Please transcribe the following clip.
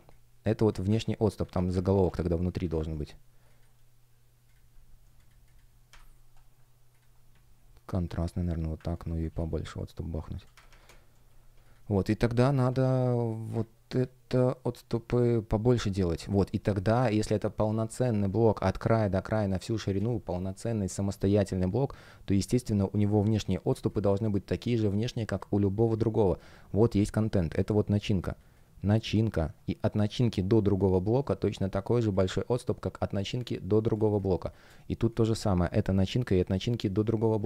Это вот внешний отступ, там заголовок тогда внутри должен быть. Контрастный, наверное, вот так, ну и побольше отступ бахнуть. Вот, и тогда надо вот это отступы побольше делать. Вот, и тогда, если это полноценный блок от края до края на всю ширину, полноценный самостоятельный блок, то, естественно, у него внешние отступы должны быть такие же внешние, как у любого другого. Вот есть контент, это вот начинка. Начинка. И от начинки до другого блока точно такой же большой отступ, как от начинки до другого блока. И тут то же самое. Это начинка и от начинки до другого блока.